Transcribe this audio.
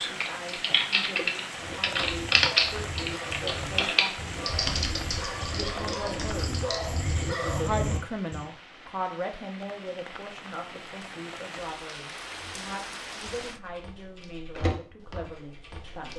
A hardened criminal caught red-handed with a portion of the proceeds of robbery. Perhaps you didn't hide your remainder of it too cleverly, thought